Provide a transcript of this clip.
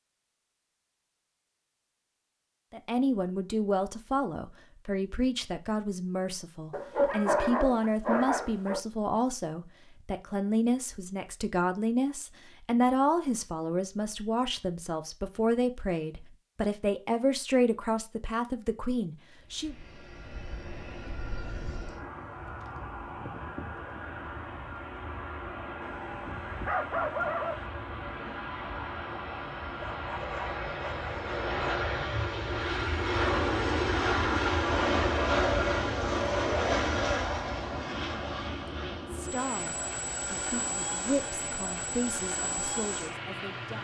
that anyone would do well to follow, for he preached that God was merciful, and his people on earth must be merciful also, that cleanliness was next to godliness, and that all his followers must wash themselves before they prayed. But if they ever strayed across the path of the Queen, she... Whips upon the faces of the soldiers as they died.